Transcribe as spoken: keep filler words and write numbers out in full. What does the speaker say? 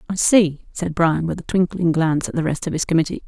"I see," said Brian with a twinkling glance at the rest of his committee.